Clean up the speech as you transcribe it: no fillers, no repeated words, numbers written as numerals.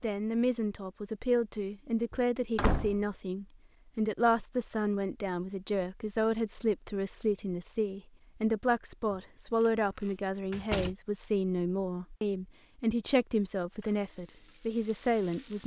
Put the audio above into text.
Then the mizzen-top was appealed to, and declared that he could see nothing, and at last the sun went down with a jerk as though it had slipped through a slit in the sea, and a black spot, swallowed up in the gathering haze, was seen no more. And he checked himself with an effort, for his assailant was